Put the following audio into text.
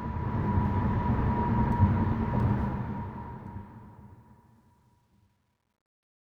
(no speech)